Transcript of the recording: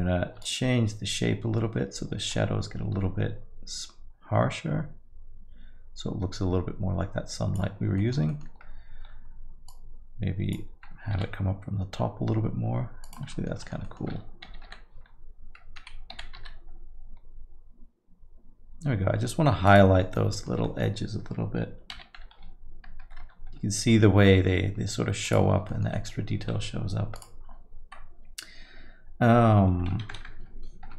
I'm gonna change the shape a little bit so the shadows get a little bit harsher, so it looks a little bit more like that sunlight we were using. Maybe have it come up from the top a little bit more. Actually, that's kind of cool. There we go. I just want to highlight those little edges a little bit. You can see the way they sort of show up and the extra detail shows up.